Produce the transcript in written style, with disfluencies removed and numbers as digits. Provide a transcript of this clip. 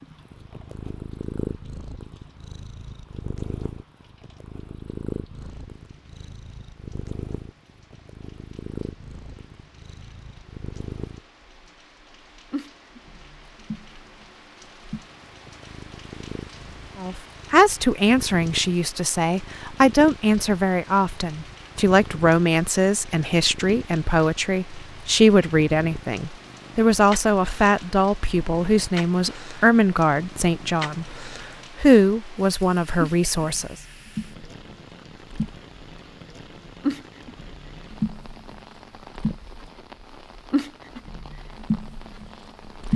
As to answering, she used to say, I don't answer very often. She liked romances and history and poetry. She would read anything. There was also a fat, dull pupil whose name was Ermengarde St. John, who was one of her resources.